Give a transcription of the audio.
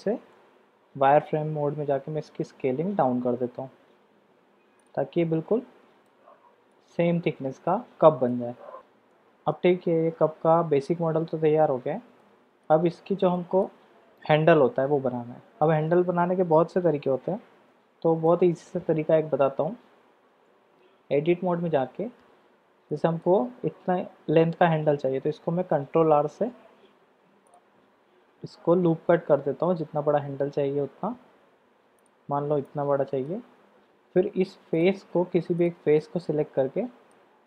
से wire frame mode में जाके मैं इसकी स्केलिंग डाउन कर देता हूँ ताकि ये बिल्कुल सेम थिकनेस का कप बन जाए। अब ठीक है, ये कप का बेसिक मॉडल तो तैयार हो गया है। अब इसकी जो हमको हैंडल होता है वो बनाना है। अब हैंडल बनाने के बहुत से तरीके होते हैं, तो बहुत ईजी से तरीका एक बताता हूँ। एडिट मोड में जाके जैसे हमको इतना लेंथ का हैंडल चाहिए तो इसको मैं कंट्रोल R से इसको लूप कट कर देता हूँ। जितना बड़ा हैंडल चाहिए उतना, मान लो इतना बड़ा चाहिए। फिर इस फेस को, किसी भी एक फेस को सिलेक्ट करके